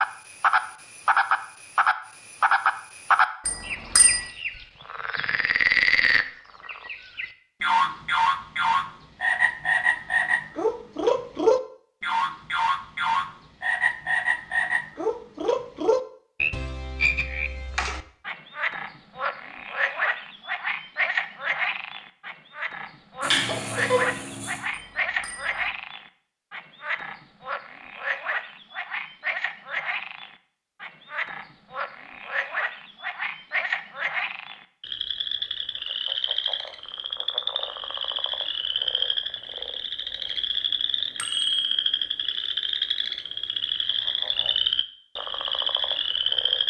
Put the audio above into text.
(no speech)